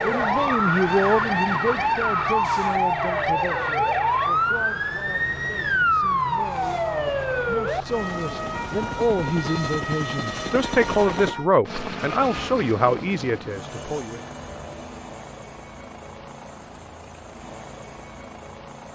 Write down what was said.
Williams Award and in great third personal production. The frog-carved station seemed more loud, more sonorous than all his invocations. Just take hold of this rope, and I'll show you how easy it is to pull you in.